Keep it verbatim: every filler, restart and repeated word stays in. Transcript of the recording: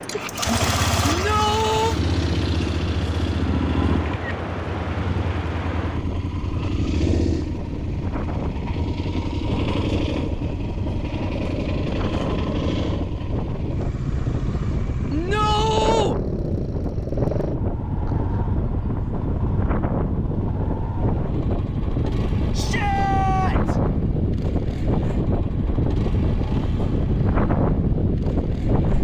No! No! Shit!